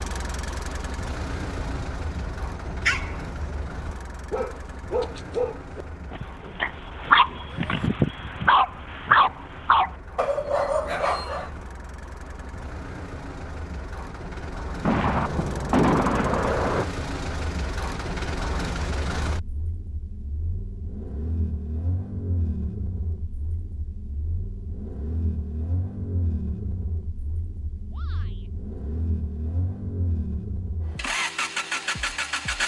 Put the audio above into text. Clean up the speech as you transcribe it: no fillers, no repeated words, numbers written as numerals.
(no speech)